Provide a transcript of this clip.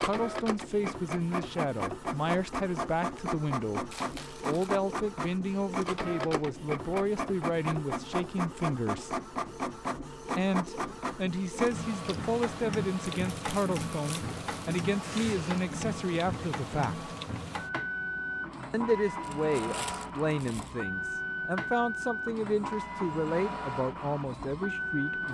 Cuddlestone's face was in the shadow. Myers had his back to the window. Old Elphick, bending over the table, was laboriously writing with shaking fingers. And he says he's the fullest evidence against Cuddlestone, and against me as an accessory after the fact. Splendidest way of explaining things, and found something of interest to relate about almost every street